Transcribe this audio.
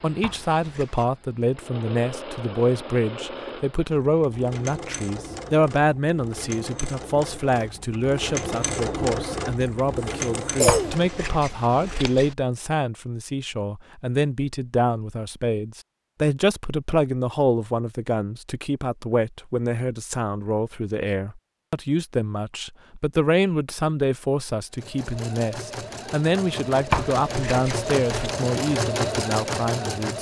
On each side of the path that led from the nest to the boys' bridge, they put a row of young nut trees. There are bad men on the seas who put up false flags to lure ships out of their course and then rob and kill the crew. To make the path hard, we laid down sand from the seashore and then beat it down with our spades. They had just put a plug in the hole of one of the guns to keep out the wet when they heard a sound roll through the air. Not used them much, but the rain would someday force us to keep in the nest, and then we should like to go up and down stairs with more ease than we could now climb the roots.